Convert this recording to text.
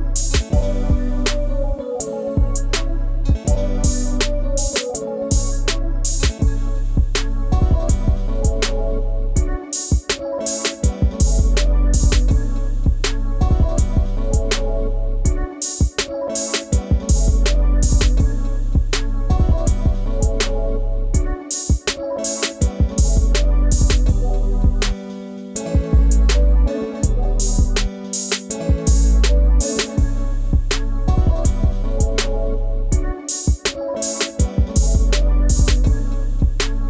(no speech)